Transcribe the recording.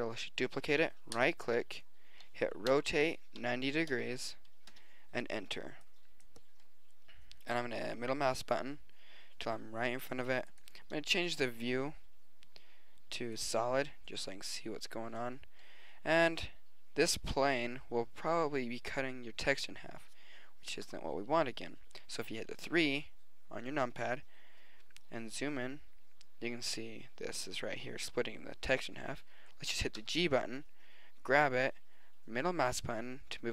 duplicate it, right click, hit rotate 90 degrees, and enter. And I'm going to middle mouse button till I'm right in front of it. I'm going to change the view to solid, just so I can see what's going on. And this plane will probably be cutting your text in half, which isn't what we want again. So if you hit the 3 on your numpad and zoom in, you can see this is right here splitting the text in half. Let's just hit the G button, grab it, middle mouse button to move